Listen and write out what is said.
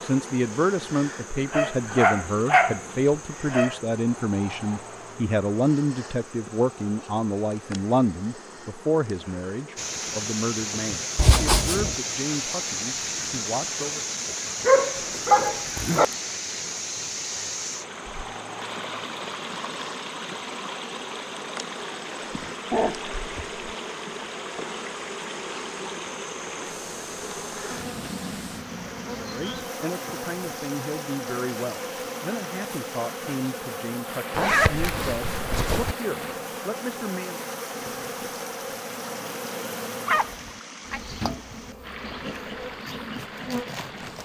Since the advertisement the papers had given her had failed to produce that information, he had a London detective working on the life in London, before his marriage, of the murdered man. He observed that Jane Putnam, who watched over... And it's the kind of thing he'll do very well. Then a happy thought came to Jane Putnam, and he said, "Look here, let Mr. Manley..."